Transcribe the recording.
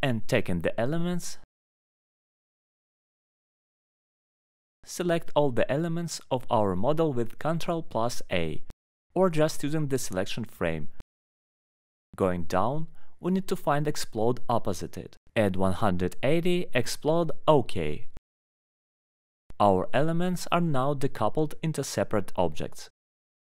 and taken the elements, select all the elements of our model with Ctrl+A, or just using the selection frame. Going down, we need to find explode opposite it. Add 180, explode OK. Our elements are now decoupled into separate objects.